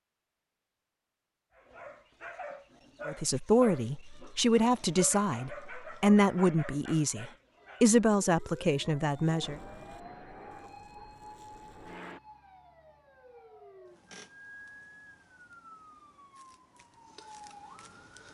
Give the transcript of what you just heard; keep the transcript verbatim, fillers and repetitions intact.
With his authority, she would have to decide, and that wouldn't be easy. Isabel's application of that measure